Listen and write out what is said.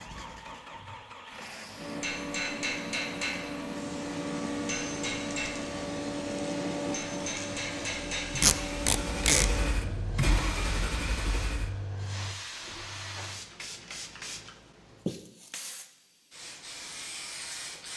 (no speech)